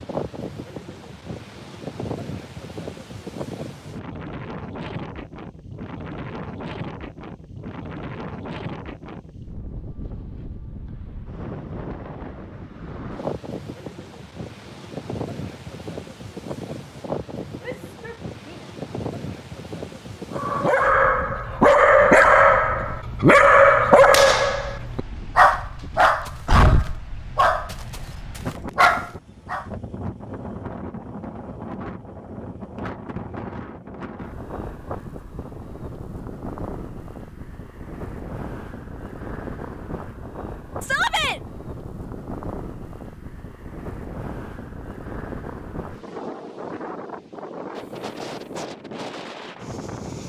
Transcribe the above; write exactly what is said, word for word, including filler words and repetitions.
Stop it!